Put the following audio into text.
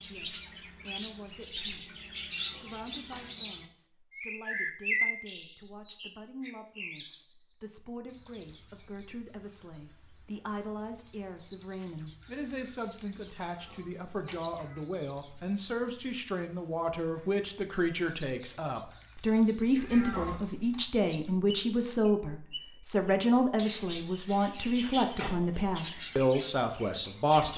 Yes, Anna was at peace, surrounded by friends, delighted day by day to watch the budding loveliness, the sportive grace of Gertrude Eversleigh, the idolized heiress of Raynham. It is a substance attached to the upper jaw of the whale, and serves to strain the water which the creature takes up. During the brief interval of each day in which he was sober, Sir Reginald Eversleigh was wont to reflect upon the past. Hills southwest of Boston.